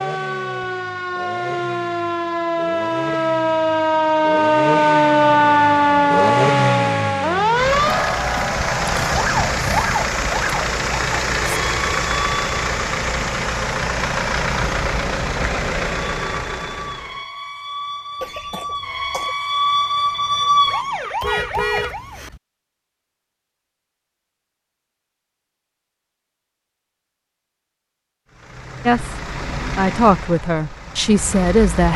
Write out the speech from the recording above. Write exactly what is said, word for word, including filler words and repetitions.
Yes, I talked with her. She said as the